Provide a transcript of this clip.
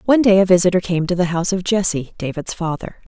One day a visitor came to the house of Jesse, David's father.